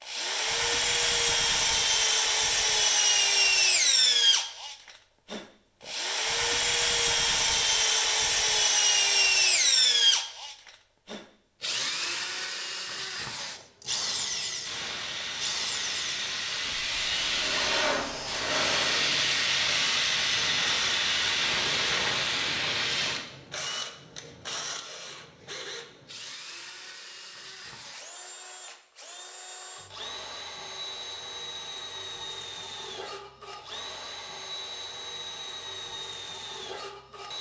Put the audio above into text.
(no speech)